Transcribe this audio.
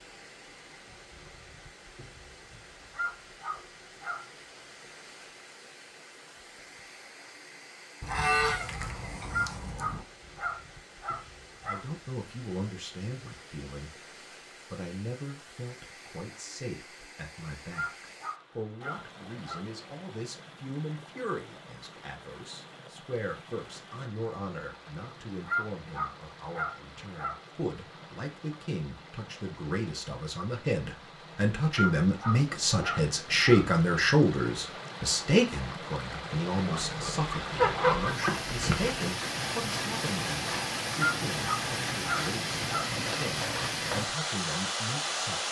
I don't know if you will understand my feeling, but I never felt quite safe at my back. For what reason is all this fume and fury? Asked Athos. Swear first, on your honor, not to inform him of our return. Would, like the king, touch the greatest of us on the head, and touching them, make such heads shake on their shoulders. Mistaken, cried Anthony, almost suffocated by emotion. Mistaken? What has happened then? The king touched the greatest of us on the head, and touching them, make such